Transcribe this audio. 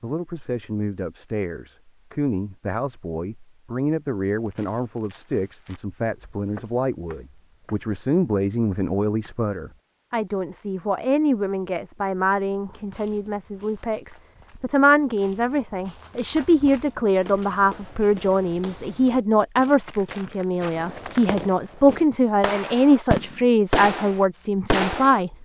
The little procession moved upstairs, Cooney, the houseboy, bringing up the rear with an armful of sticks and some fat splinters of lightwood, which were soon blazing with an oily sputter. "I don't see what any woman gets by marrying," continued Mrs. Lupex, "but a man gains everything." It should be here declared on behalf of poor John Eames that he had not ever spoken to Amelia. He had not spoken to her in any such phrase as her words seemed to imply.